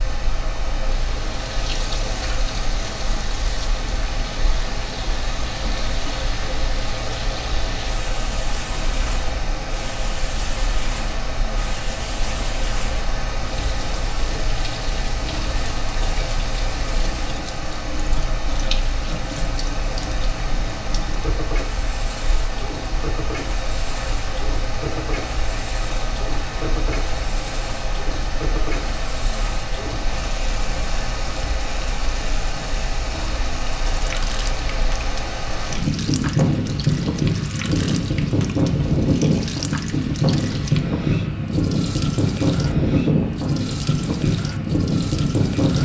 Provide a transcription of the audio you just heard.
(no speech)